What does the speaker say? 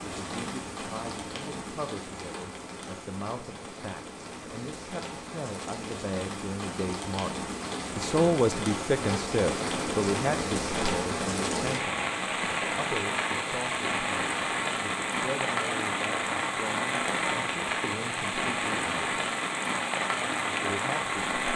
is the duty to tie the little cover together at the mouth of the sack, and this kept the tail out of the bag during the day's march. The sole was to be thick and stiff, but we had to be careful when we sank on it. Others were soft and hard, with the thread on the back was strong, and keeps the wind completely out. So we had to